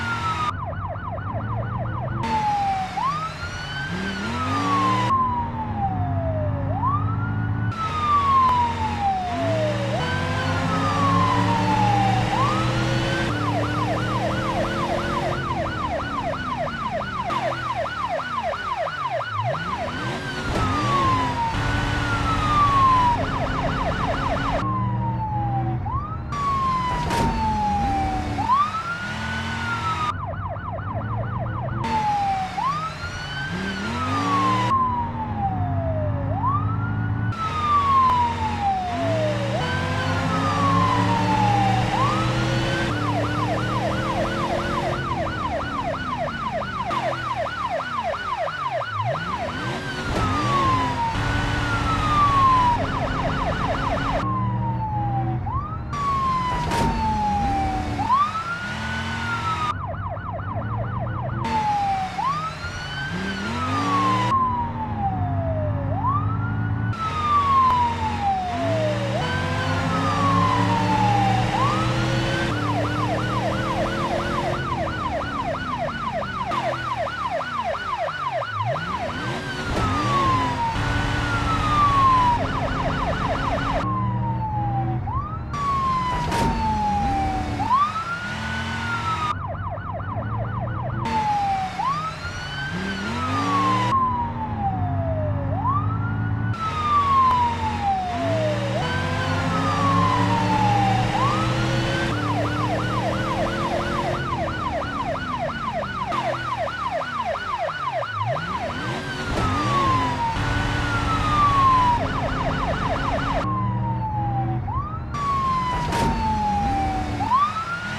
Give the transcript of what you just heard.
(no speech)